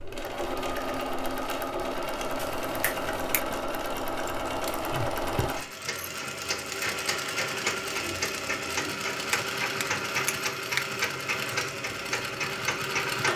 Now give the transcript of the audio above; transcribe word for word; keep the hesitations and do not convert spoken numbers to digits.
(no speech)